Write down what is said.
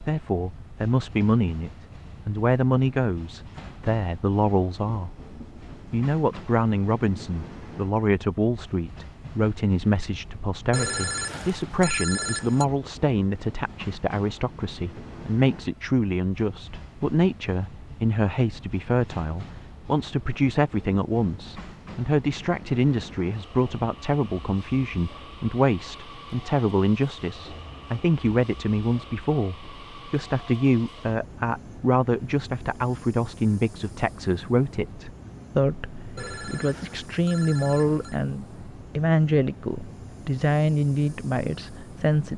Therefore, there must be money in it, and where the money goes, there the laurels are. You know what Browning Robinson, the laureate of Wall Street, wrote in his message to posterity. This oppression is the moral stain that attaches to aristocracy, and makes it truly unjust. But nature, in her haste to be fertile, wants to produce everything at once, and her distracted industry has brought about terrible confusion and waste and terrible injustice. I think you read it to me once before, just after just after Alfred Austin Biggs of Texas wrote it. Thought it was extremely moral and evangelical, designed indeed by its